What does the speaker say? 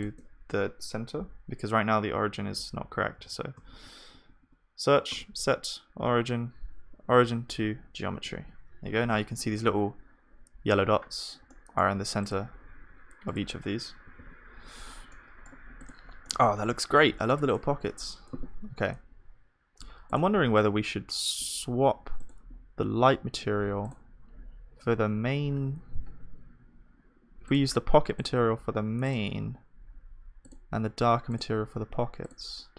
the center, because right now the origin is not correct. So search, set origin to geometry. There you go. Now you can see these little yellow dots are in the center of each of these. Oh, that looks great. I love the little pockets. Okay. I'm wondering whether we should swap the light material for the main. If we use the pocket material for the main and the darker material for the pockets,